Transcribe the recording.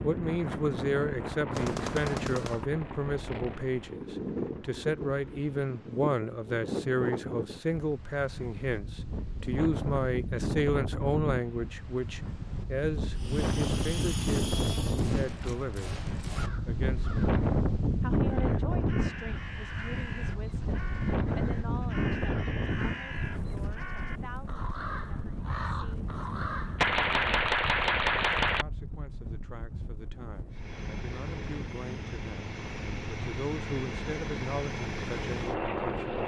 What means was there except the expenditure of impermissible pages to set right even one of that series of single passing hints, to use my assailant's own language, which, as with his fingertips, he had delivered against me. How he had enjoyed his strength, his beauty, his wisdom, and the knowledge that he was honored and adored of thousands never consequence of the tracts for the Times I do not impute blame to them, but to those who, instead of acknowledging such a